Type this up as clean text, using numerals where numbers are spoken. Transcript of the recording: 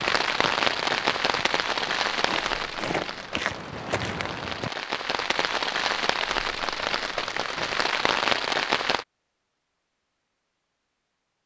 (no speech)